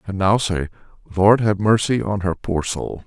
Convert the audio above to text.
and now say, Lord, have mercy on her poor soul.